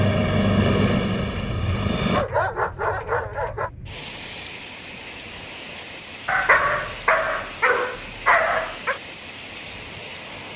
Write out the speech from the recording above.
(no speech)